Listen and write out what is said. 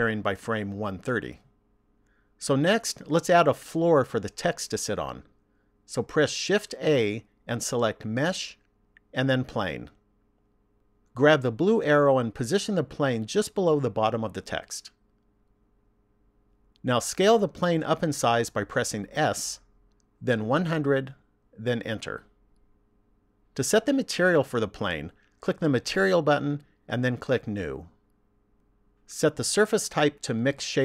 by frame 130. So next, let's add a floor for the text to sit on. So press Shift-A and select Mesh, and then Plane. Grab the blue arrow and position the plane just below the bottom of the text. Now scale the plane up in size by pressing S, then 100, then Enter. To set the material for the plane, click the Material button and then click New. Set the surface type to Mix Shape